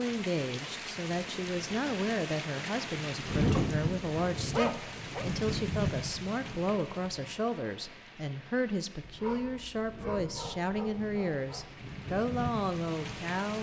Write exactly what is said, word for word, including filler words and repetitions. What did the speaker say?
engaged so that she was not aware that her husband was approaching her with a large stick until she felt a smart blow across her shoulders and heard his peculiar sharp voice shouting in her ears, "Go 'long, old cow!